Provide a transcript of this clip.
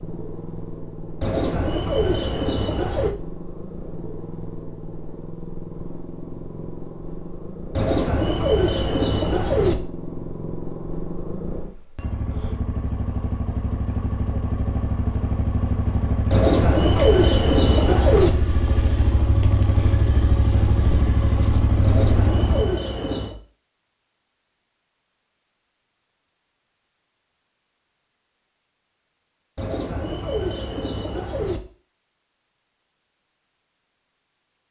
(no speech)